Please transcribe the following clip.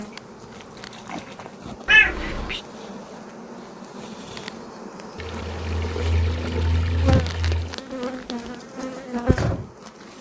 (no speech)